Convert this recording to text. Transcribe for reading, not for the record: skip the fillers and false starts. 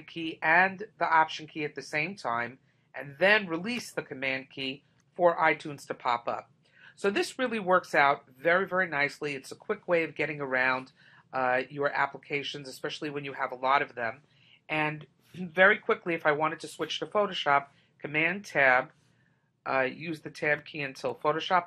key and the Option key at the same time, and then release the Command key for iTunes to pop up. So this really works out very, very nicely. It's a quick way of getting around your applications, especially when you have a lot of them. And very quickly, if I wanted to switch to Photoshop, Command-Tab, use the Tab key until Photoshop